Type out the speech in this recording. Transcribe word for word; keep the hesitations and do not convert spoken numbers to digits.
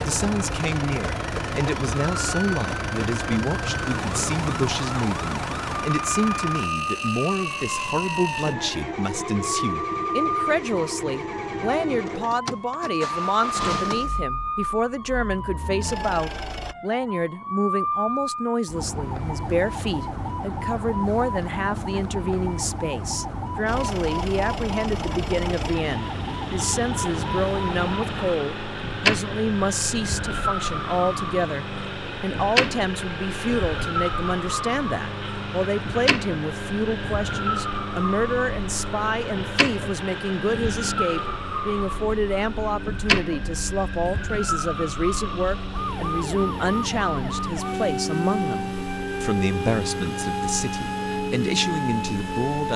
The sounds came nearer, and it was now so light that as we watched we could see the bushes moving, and it seemed to me that more of this horrible bloodshed must ensue. Incredulously, Lanyard pawed the body of the monster beneath him. Before the German could face about, Lanyard, moving almost noiselessly on his bare feet, had covered more than half the intervening space. Drowsily, he apprehended the beginning of the end. His senses, growing numb with cold, presently must cease to function altogether, and all attempts would be futile to make them understand that. While they plagued him with futile questions, a murderer and spy and thief was making good his escape, being afforded ample opportunity to slough all traces of his recent work and resume unchallenged his place among them. From the embarrassments of the city, and issuing into the broad